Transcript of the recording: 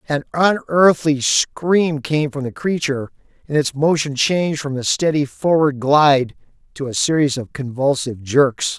An unearthly scream came from the creature, and its motion changed from a steady forward glide to a series of convulsive jerks.